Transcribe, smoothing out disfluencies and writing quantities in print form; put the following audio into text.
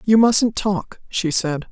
"You mustn't talk," she said.